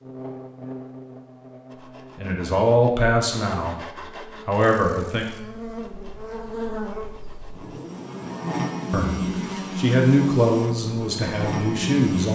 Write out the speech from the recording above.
And it is all past now. However, a thing. She had new clothes and was to have new shoes.